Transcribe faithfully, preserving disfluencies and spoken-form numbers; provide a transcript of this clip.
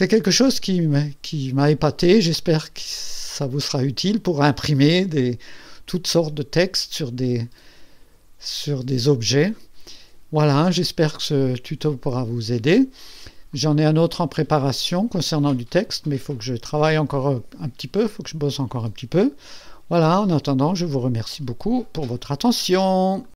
C'est quelque chose qui m'a épaté. J'espère que ça vous sera utile pour imprimer des, toutes sortes de textes sur des, sur des objets. Voilà, j'espère que ce tuto pourra vous aider. J'en ai un autre en préparation concernant du texte, mais il faut que je travaille encore un petit peu, il faut que je bosse encore un petit peu. Voilà, en attendant, je vous remercie beaucoup pour votre attention.